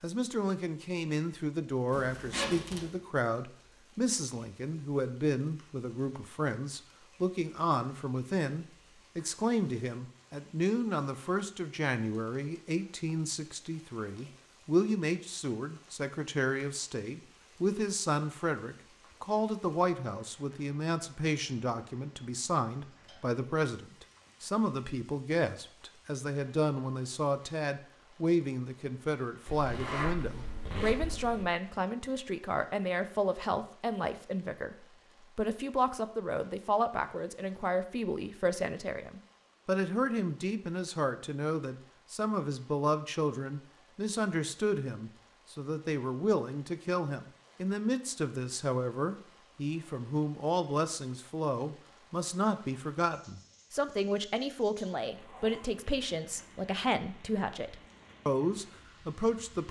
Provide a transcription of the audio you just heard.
As Mr. Lincoln came in through the door after speaking to the crowd, Mrs. Lincoln, who had been, with a group of friends, looking on from within, exclaimed to him, "At noon on the 1st of January, 1863, William H. Seward, Secretary of State, with his son Frederick, called at the White House with the emancipation document to be signed by the President." Some of the people gasped, as they had done when they saw Tad waving the Confederate flag at the window. Brave and strong men climb into a streetcar, and they are full of health and life and vigor. But a few blocks up the road, they fall out backwards and inquire feebly for a sanitarium. But it hurt him deep in his heart to know that some of his beloved children misunderstood him, so that they were willing to kill him. In the midst of this, however, he from whom all blessings flow must not be forgotten. Something which any fool can lay, but it takes patience, like a hen, to hatch it. Rose approached the